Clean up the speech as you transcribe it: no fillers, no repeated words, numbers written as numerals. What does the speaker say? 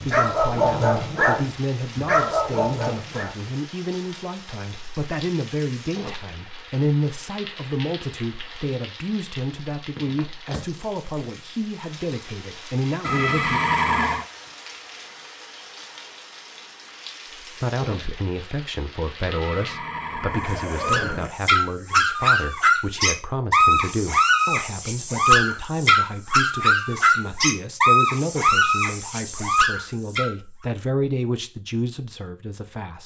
He then cried out that these men had not abstained from affronting him even in his lifetime, but that in the very daytime, and in the sight of the multitude, they had abused him to that degree as to fall upon what he had dedicated, and in that way of abuse, not out of any affection for Pheroras, but because he was dead without having murdered his father, which he had promised him to do. Now it happens that during the time of the high priesthood of this Matthias, there was another person made high priest for a single day, that very day which the Jews observed as a fast.